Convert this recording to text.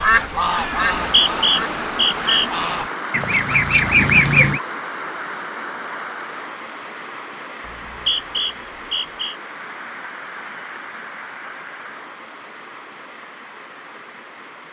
(no speech)